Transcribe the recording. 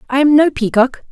I am no peacock.